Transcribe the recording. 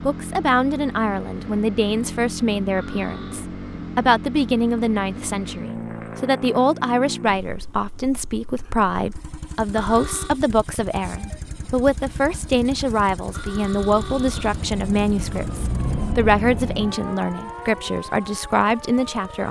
Books abounded in Ireland when the Danes first made their appearance, about the beginning of the 9th century, so that the old Irish writers often speak with pride of the hosts of the Books of Erin. But with the first Danish arrivals began the woeful destruction of manuscripts. The records of ancient learning, scriptures, are described in the chapter